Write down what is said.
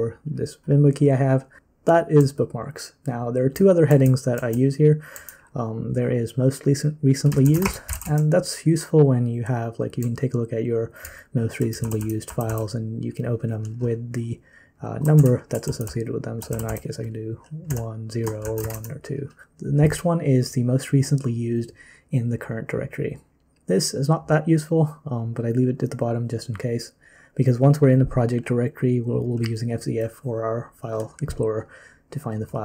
for this Venmo key I have, that is bookmarks. Now there are two other headings that I use here. There is most recently used, and that's useful when you have, like, you can take a look at your most recently used files and you can open them with the number that's associated with them. So in my case I can do 1, 0, or 1 or 2. The next one is the most recently used in the current directory. This is not that useful, but I leave it at the bottom just in case, because once we're in the project directory, we'll be using FZF or our file explorer to find the file.